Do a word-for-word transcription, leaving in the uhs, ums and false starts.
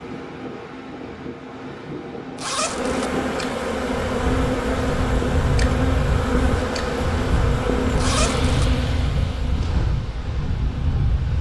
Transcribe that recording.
(no speech)